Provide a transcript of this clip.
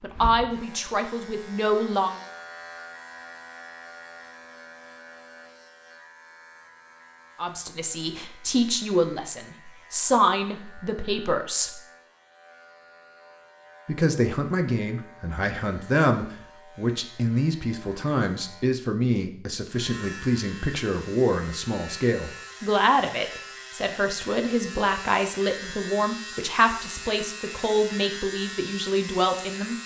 but I will be trifled with no longer. Obstinacy teach you a lesson. Sign the papers. Because they hunt my game, and I hunt them, which in these peaceful times is for me a sufficiently pleasing picture of war on a small scale. Glad of it, said Hurstwood, his black eyes lit with a warmth which half displaced the cold make-believe that usually dwelt in them.